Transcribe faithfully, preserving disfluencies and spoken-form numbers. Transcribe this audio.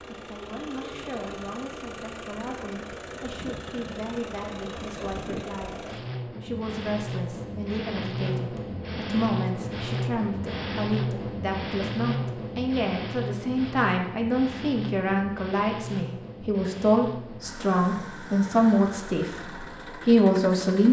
Okay, well, not sure. Ron is a desperado. I should he very badly, his wife replied. She was restless and even agitated. At moments, she trembled a little, doubtless not. And yet, at the same time, I don't think your uncle likes me. He was tall, strong, and somewhat stiff. He was also lean